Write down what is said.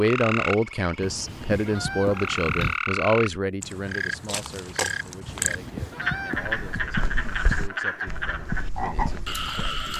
Waited on the old countess, petted and spoiled the children, was always ready to render the small services for which she had a gift, and all this was unconditionally accepted from millions of different